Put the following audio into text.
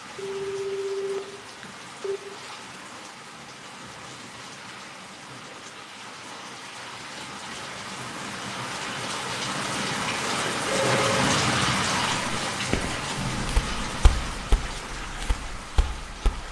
(no speech)